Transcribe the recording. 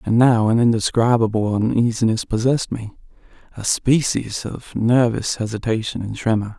and now an indescribable uneasiness possessed me, a species of nervous hesitation and tremor.